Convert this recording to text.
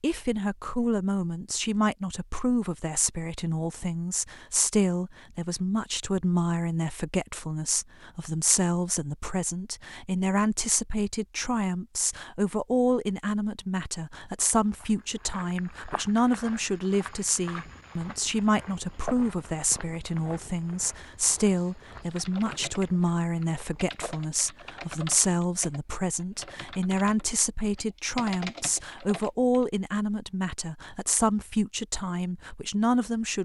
If in her cooler moments she might not approve of their spirit in all things, still there was much to admire in their forgetfulness of themselves and the present, in their anticipated triumphs over all inanimate matter at some future time which none of them should live to see. She might not approve of their spirit in all things, still there was much to admire in their forgetfulness of themselves and the present, in their anticipated triumphs over all inanimate matter at some future time which none of them should